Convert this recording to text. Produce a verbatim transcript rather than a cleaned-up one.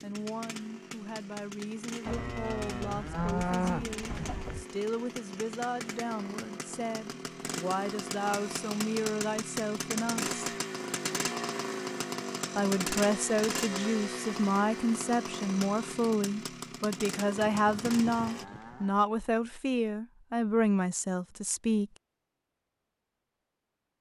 and one who had by reason of the cold lost both his ears, still with his visage downward, said, Why dost thou so mirror thyself in us? I would press out the juice of my conception more fully, but because I have them not, not without fear, I bring myself to speak.